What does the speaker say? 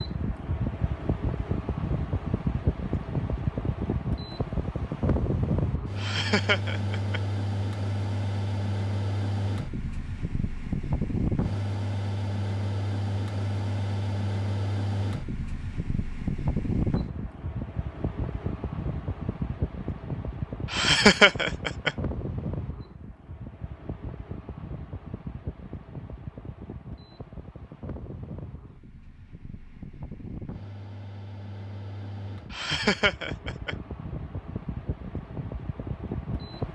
(no speech)